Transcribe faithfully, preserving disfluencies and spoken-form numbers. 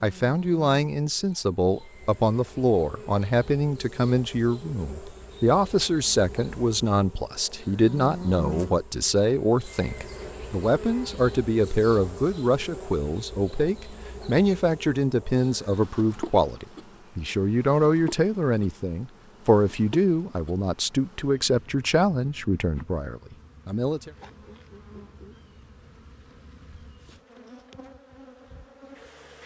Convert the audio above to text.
I found you lying insensible upon the floor on happening to come into your room." The officer's second was nonplussed. He did not know what to say or think. "The weapons are to be a pair of good Russia quills, opaque, manufactured into pins of approved quality. Be sure you don't owe your tailor anything, for if you do, I will not stoop to accept your challenge," returned Brierly. "A military..."